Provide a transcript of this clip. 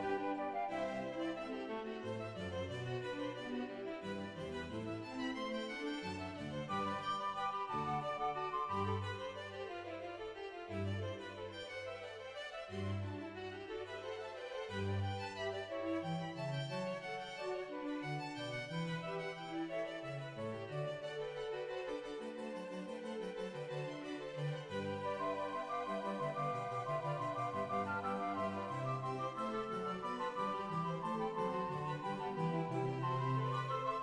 (no speech)